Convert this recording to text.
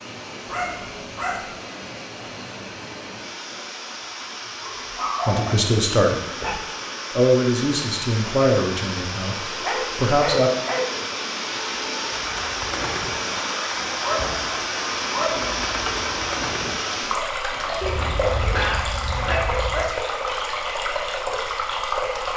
Monte Cristo started. "Oh, it is useless to inquire," returned the Count. "Perhaps I—"